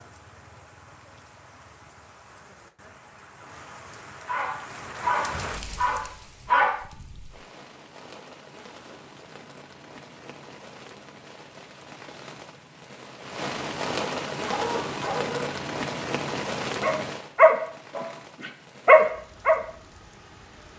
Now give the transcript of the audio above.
(no speech)